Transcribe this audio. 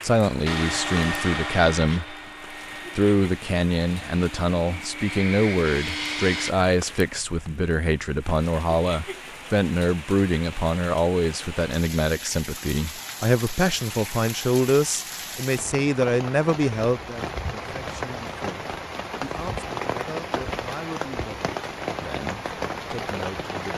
Silently we streamed through the chasm, through the canyon and the tunnel, speaking no word, Drake's eyes fixed with bitter hatred upon Norhala, Ventnor brooding upon her always with that enigmatic sympathy. I have a passion for fine shoulders. You may say that I never beheld that perfection before. The arms together, but I will be one. Then, take note of the